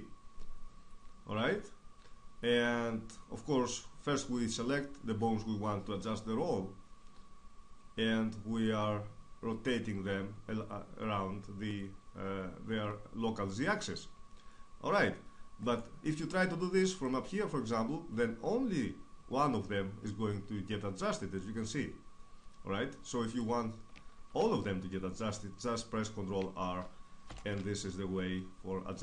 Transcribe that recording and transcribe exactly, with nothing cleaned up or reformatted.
Alright? And of course, first we select the bones we want to adjust the roll, and we are rotating them around the uh, their local z-axis. Alright, but if you try to do this from up here, for example, then only one of them is going to get adjusted, as you can see. Alright, so if you want all of them to get adjusted, just press control R, and this is the way for adjusting.